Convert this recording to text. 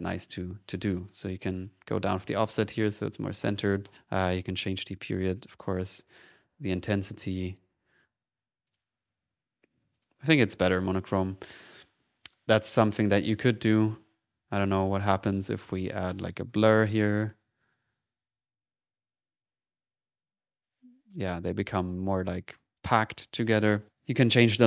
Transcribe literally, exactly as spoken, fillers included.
nice to, to do. So you can go down with the offset here so it's more centered. Uh, you can change the period, of course, the intensity. I think it's better monochrome. That's something that you could do. I don't know what happens if we add like a blur here. Yeah, they become more like packed together. You can change the